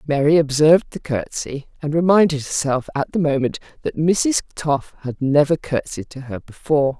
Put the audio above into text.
Mary observed the curtsy and reminded herself at the moment that Mrs. Toff had never curtsied to her before.